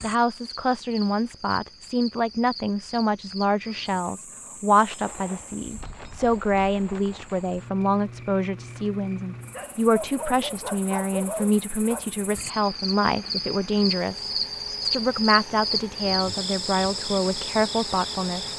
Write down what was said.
The houses clustered in one spot seemed like nothing so much as larger shells washed up by the sea. So gray and bleached were they from long exposure to sea winds. And you are too precious to me, Marion, for me to permit you to risk health and life if it were dangerous. Mr. Brooke mapped out the details of their bridal tour with careful thoughtfulness.